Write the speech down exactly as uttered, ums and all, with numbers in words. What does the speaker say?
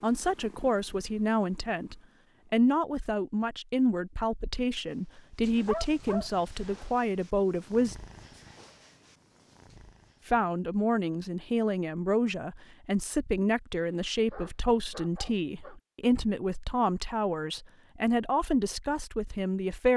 On such a course was he now intent, and not without much inward palpitation did he betake himself to the quiet abode of wisdom. Found a mornings inhaling ambrosia and sipping nectar in the shape of toast and tea, intimate with Tom Towers, and had often discussed with him the affair